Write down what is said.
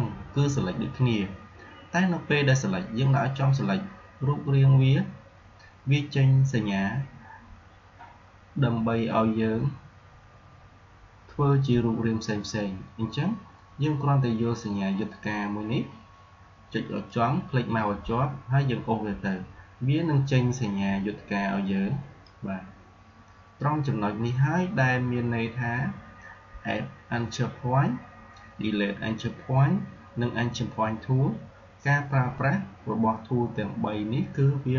cứ xử lệch được kia tay nó p đã xử lệch nhưng đã trong xử lệch rút riêng viết trên sợi nhá đầm bay ao dướng thưa chỉ rút riêng xem chẳng nhưng con tay vô sợi nhá giật ca môi nít chụp ở choáng click màu chót hay dừng ô về từ viết nâng trên sợi nhá giật ca ao dướng và trong trường hợp này hai đai miền này thá add answer point delete answer point nâng answer point thú ca pra pra robot thu tiền 7 ní cứ